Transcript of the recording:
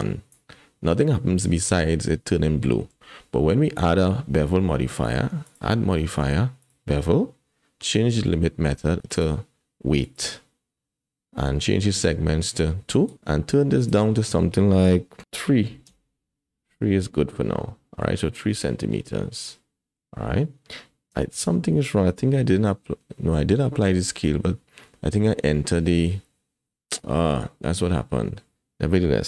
on. Nothing happens besides it turning blue. But when we add a bevel modifier, add modifier, bevel, change the limit method to weight, and change the segments to 2, and turn this down to something like 3. 3 is good for now. All right, so 3 centimeters. All right, something is wrong. I think I didn't apply. No, I did apply the scale, but I think I entered the. That's what happened. Nevertheless,